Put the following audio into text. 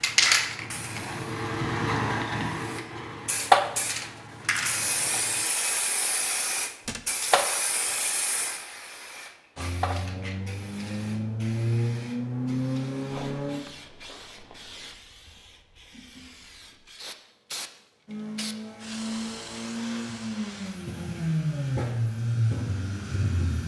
(no speech)